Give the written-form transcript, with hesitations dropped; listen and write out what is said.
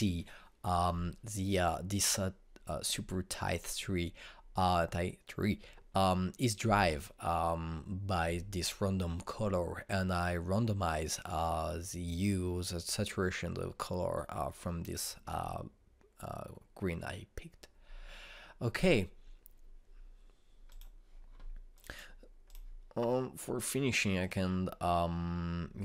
see this super tight tree is drive by this random color, and I randomize the hues, the saturation of color from this green I picked. Okay. For finishing, I can